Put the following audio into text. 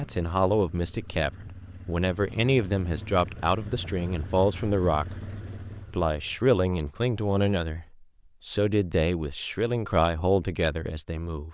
That's in hollow of Mystic Cavern. Whenever any of them has dropped out of the string and falls from the rock, fly shrilling and cling to one another. So did they with shrilling cry hold together as they move.